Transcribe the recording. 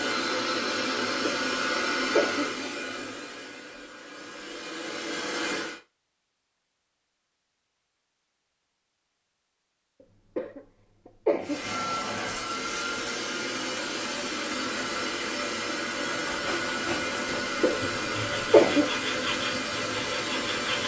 (no speech)